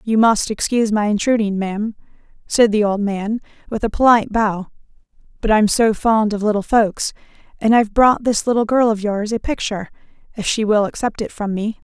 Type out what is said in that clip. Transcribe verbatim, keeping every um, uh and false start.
"You must excuse my intruding, ma'am," said the old man, with a polite bow, "but I'm so fond of little folks, and I've brought this little girl of yours a picture, if she will accept it from me."